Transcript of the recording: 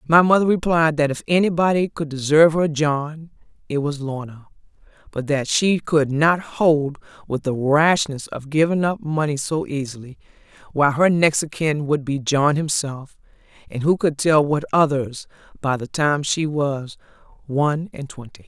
My mother replied that if anybody could deserve her John, it was Lorna, but that she could not hold with the rashness of giving up money so easily, while her next of kin would be John himself, and who could tell what others by the time she was 21.